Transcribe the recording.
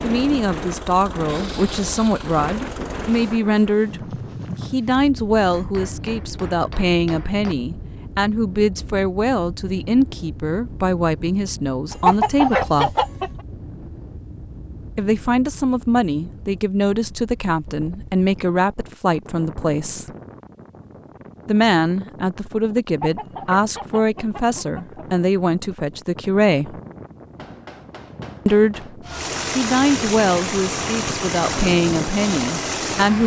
The meaning of this doggerel, which is somewhat broad, may be rendered: He dines well who escapes without paying a penny, and who bids farewell to the innkeeper by wiping his nose on the tablecloth. If they find a sum of money, they give notice to the captain, and make a rapid flight from the place. The man, at the foot of the gibbet, asked for a confessor, and they went to fetch the curé. He dines well who escapes without paying a penny, and who